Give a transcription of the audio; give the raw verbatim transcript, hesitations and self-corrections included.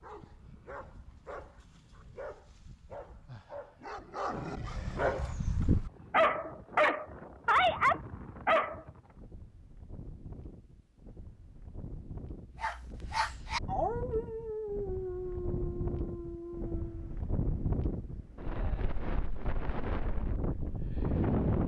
(no speech)